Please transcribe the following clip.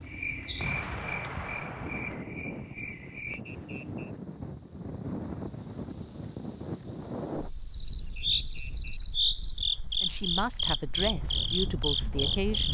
And she must have a dress suitable for the occasion.